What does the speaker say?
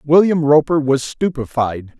William Roper was stupefied.